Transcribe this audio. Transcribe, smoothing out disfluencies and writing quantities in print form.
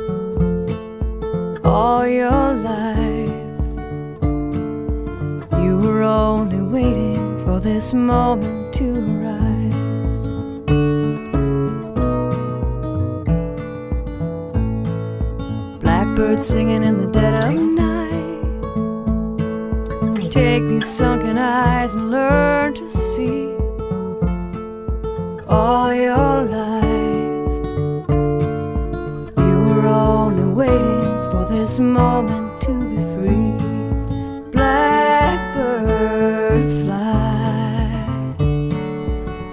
all your life. You were only waiting for this moment to rise. Blackbirds singing in the dead of night. Take these sunken eyes and learn to see. All your life you were only waiting for this moment to be free. Blackbird